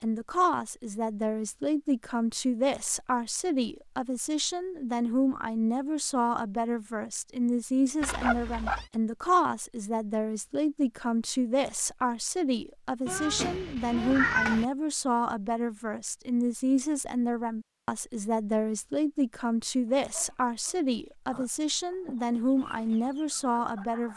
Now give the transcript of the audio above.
And the cause is that there is lately come to this, our city, a physician than whom I never saw a better versed in diseases and their remedy. And the cause is that there is lately come to this, our city, a physician than whom I never saw a better versed in diseases and their remedy. Is that there is lately come to this, our city, a physician than whom I never saw a better